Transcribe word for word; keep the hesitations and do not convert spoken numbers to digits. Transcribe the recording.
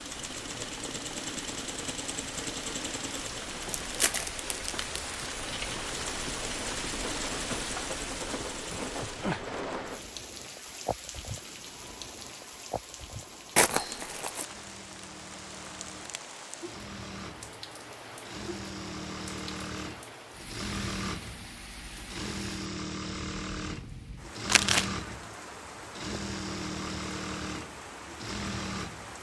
(no speech)